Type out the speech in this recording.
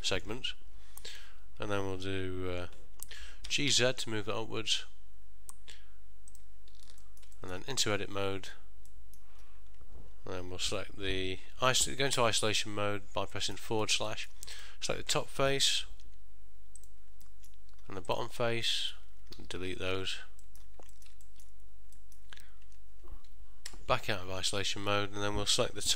segment, and then we'll do GZ to move that upwards, and then into edit mode, and then we'll select go into isolation mode by pressing /, select the top face and the bottom face, and delete those, back out of isolation mode, and then we'll select the